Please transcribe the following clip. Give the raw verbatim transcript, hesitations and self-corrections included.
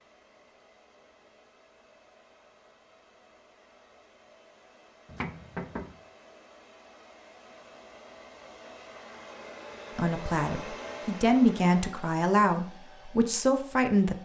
on a platter. He then began to cry aloud, which so frightened the